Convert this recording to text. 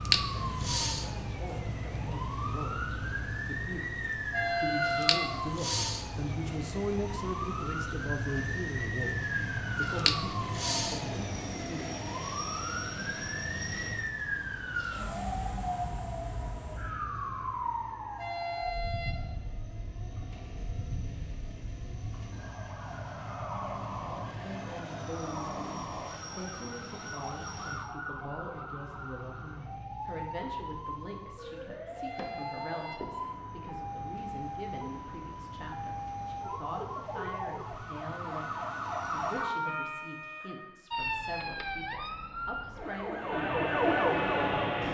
Her adventure with the lynx she kept secret from her relatives because of the reason given in the previous chapter. She thought of the fire as pale liquor, of which she had received hints from several people. Up sprang a fire, and then